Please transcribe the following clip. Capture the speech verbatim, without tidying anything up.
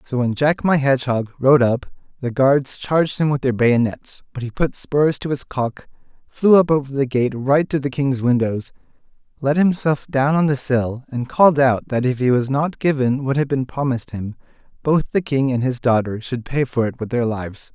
So when Jack my Hedgehog rode up, the guards charged him with their bayonets, but he put spurs to his cock, flew up over the gate right to the king's windows, let himself down on the sill, and called out that if he was not given what had been promised him, both the king and his daughter should pay for it with their lives.